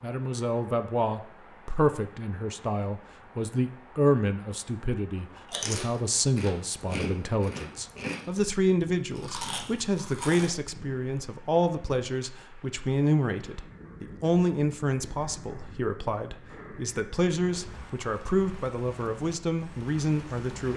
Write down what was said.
Mademoiselle Vaubois, perfect in her style, was the ermine of stupidity, without a single spot of intelligence. Of the three individuals, which has the greatest experience of all the pleasures which we enumerated? The only inference possible, he replied, is that pleasures which are approved by the lover of wisdom and reason are the true